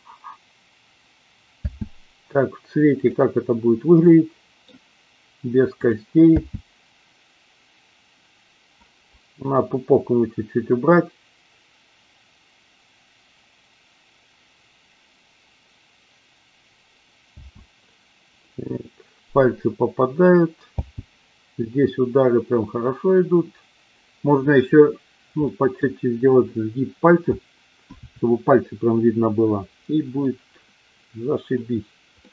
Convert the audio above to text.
Так, в цвете как это будет выглядеть без костей. На пупок его чуть-чуть убрать. Пальцы попадают. Здесь удары прям хорошо идут. Можно еще по чуть-чуть сделать сгиб пальцев, чтобы пальцы прям видно было. И будет зашибись.